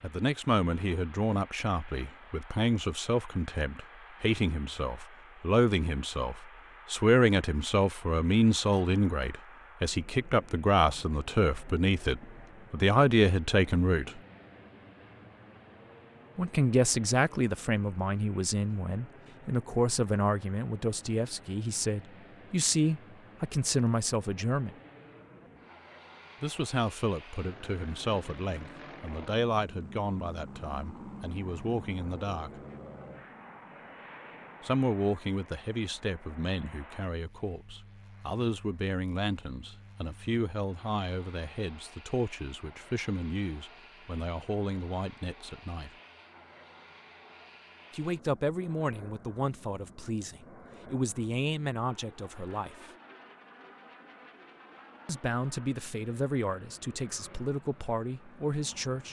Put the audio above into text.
At the next moment he had drawn up sharply, with pangs of self-contempt, hating himself, loathing himself, swearing at himself for a mean-souled ingrate, as he kicked up the grass and the turf beneath it. But the idea had taken root. One can guess exactly the frame of mind he was in when, in the course of an argument with Dostoevsky, he said, "You see, I consider myself a German." This was how Philip put it to himself at length, and the daylight had gone by that time, and he was walking in the dark. Some were walking with the heavy step of men who carry a corpse. Others were bearing lanterns, and a few held high over their heads the torches which fishermen use when they are hauling the white nets at night. He waked up every morning with the one thought of pleasing. It was the aim and object of her life. It was bound to be the fate of every artist who takes his political party, or his church,